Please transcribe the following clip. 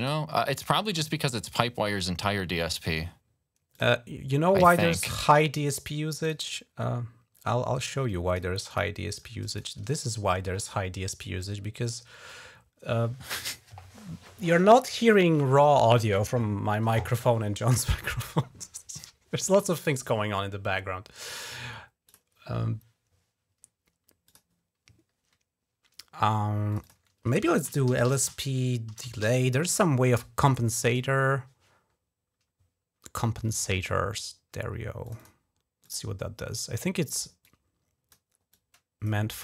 No, it's probably just because it's Pipewire's entire DSP. You know why there's high DSP usage? I'll show you why there's high DSP usage. This is why there's high DSP usage, because you're not hearing raw audio from my microphone and John's microphone. There's lots of things going on in the background. Maybe let's do LSP delay. There's some way of compensator stereo. Let's see what that does. I think it's meant